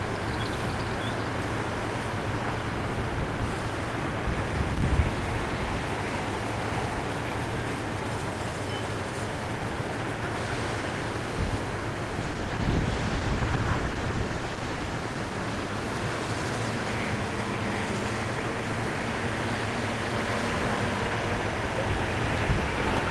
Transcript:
(no speech)